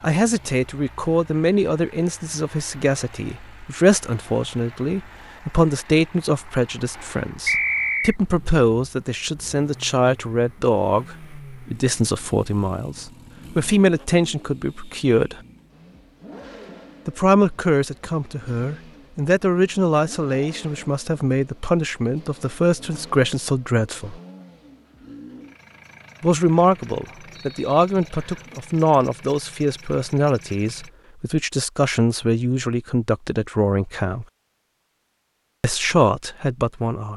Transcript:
I hesitate to recall the many other instances of his sagacity, which rest, unfortunately, upon the statements of prejudiced friends. Tippin proposed that they should send the child to Red Dog, a distance of 40 miles, where female attention could be procured. The primal curse had come to her, in that original isolation which must have made the punishment of the first transgression so dreadful. It was remarkable that the argument partook of none of those fierce personalities with which discussions were usually conducted at Roaring Camp. This shot had but one eye.